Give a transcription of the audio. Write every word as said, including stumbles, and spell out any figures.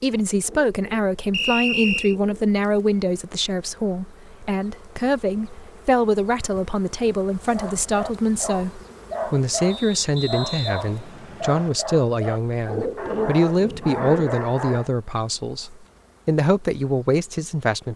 Even as he spoke, an arrow came flying in through one of the narrow windows of the sheriff's hall, and, curving, fell with a rattle upon the table in front of the startled Monceux. When the Savior ascended into heaven, John was still a young man, but he lived to be older than all the other apostles. In the hope that you will waste his investment